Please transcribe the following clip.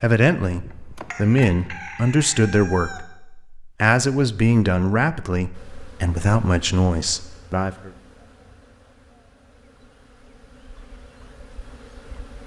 Evidently, the men understood their work, as it was being done rapidly and without much noise. I've heard